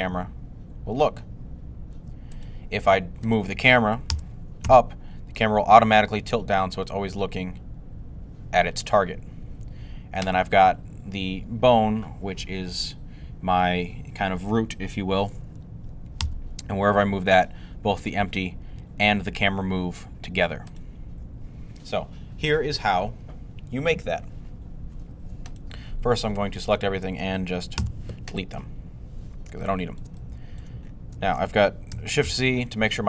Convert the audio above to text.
camera will look. If I move the camera up, the camera will automatically tilt down so it's always looking at its target. And then I've got the bone, which is my kind of root, if you will. And wherever I move that, both the empty and the camera move together. So here is how you make that. First, I'm going to select everything and just delete them because I don't need them. Now I've got Shift-C to make sure